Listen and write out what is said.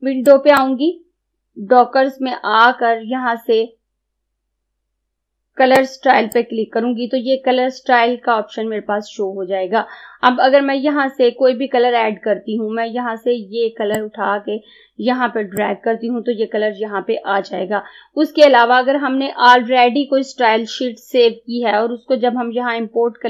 Window पे आऊंगी, dockers में आकर यहां से कलर स्टाइल पे क्लिक करूंगी तो ये कलर स्टाइल का ऑप्शन मेरे पास शो हो जाएगा। अब अगर मैं यहाँ से कोई भी कलर ऐड करती हूँ, मैं यहाँ से ये कलर उठा के यहाँ पे ड्रैग करती हूँ तो ये कलर यहाँ पे आ जाएगा। उसके अलावा अगर हमने ऑलरेडी कोई स्टाइल शीट सेव की है और उसको जब हम यहाँ इंपोर्ट